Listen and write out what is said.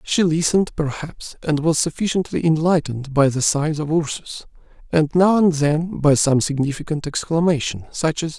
She listened, perhaps, and was sufficiently enlightened by the sighs of Ursus, and now and then by some significant exclamation, such as